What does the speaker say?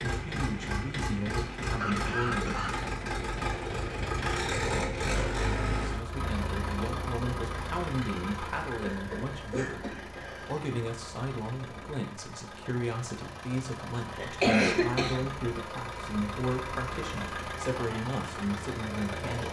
Or giving a sidelong glance of curiosity, these have lent laterally through the cracks in the board partition separating us from the sitting room candle.